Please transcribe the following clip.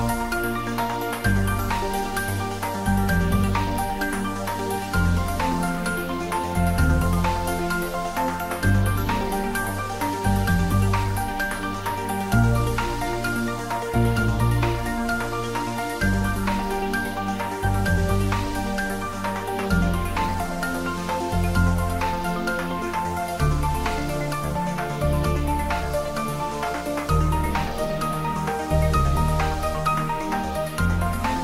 (no speech)